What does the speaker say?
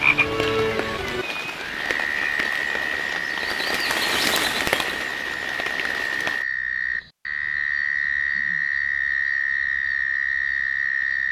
(no speech)